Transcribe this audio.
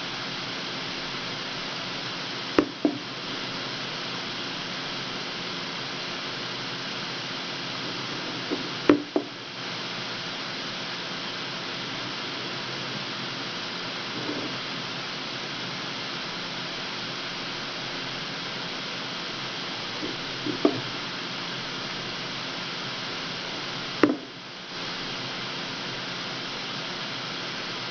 (no speech)